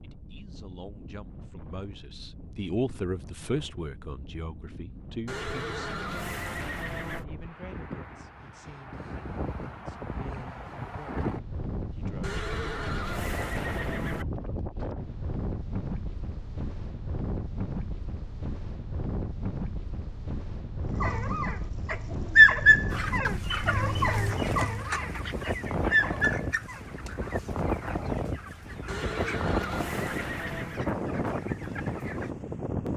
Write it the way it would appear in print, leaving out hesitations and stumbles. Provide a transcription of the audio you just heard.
It is a long jump from Moses, the author of the first work on geography, to Peterson. Even greater kids would seem he drove.